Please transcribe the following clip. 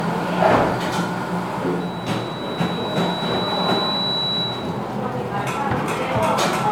(no speech)